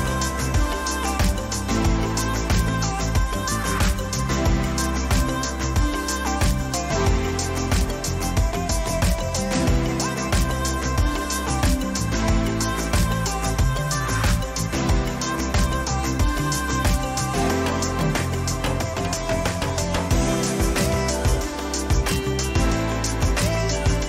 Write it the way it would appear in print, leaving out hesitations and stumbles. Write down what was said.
(no speech)